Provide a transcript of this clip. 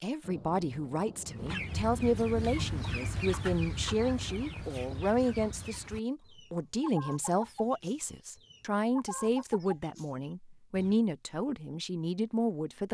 Everybody who writes to me tells me of a relation of his who has been shearing sheep or rowing against the stream or dealing himself 4 aces, trying to save the wood that morning when Nina told him she needed more wood for the